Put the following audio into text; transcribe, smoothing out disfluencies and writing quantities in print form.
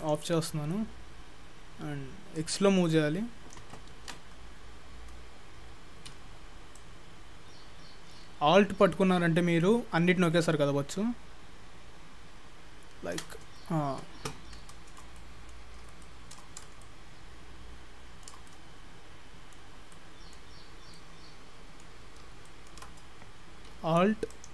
Of చేస్తున్నాను and ఎక్స్లో move చేయాలి. ఆల్ట్ పట్టుకున్నారంటే మీరు అన్నిటిని ఒకేసారి కదవచ్చు. Like Alt